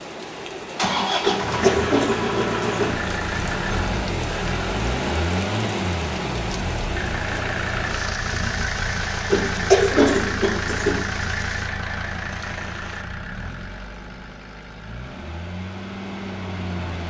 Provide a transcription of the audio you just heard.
(no speech)